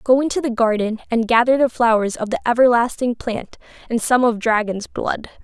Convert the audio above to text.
Go into the garden and gather the flowers of the everlasting plant and some of dragon's blood.